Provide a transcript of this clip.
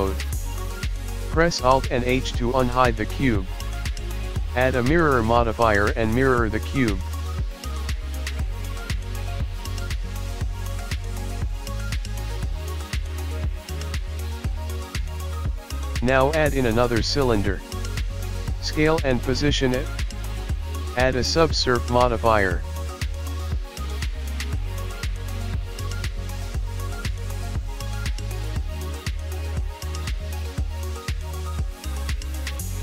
Press Alt and H to unhide the cube. Add a mirror modifier and mirror the cube. Now add in another cylinder. Scale and position it. Add a subsurf modifier.